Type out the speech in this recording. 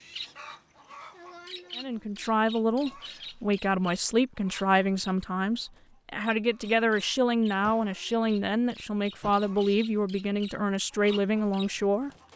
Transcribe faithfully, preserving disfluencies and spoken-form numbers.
And contrive a little. Wake out of my sleep, contriving sometimes. How to get together a shilling now and a shilling then that shall make father believe you are beginning to earn a stray living along shore.